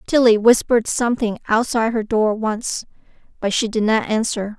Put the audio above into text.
Tilly whispered something outside her door once, but she did not answer.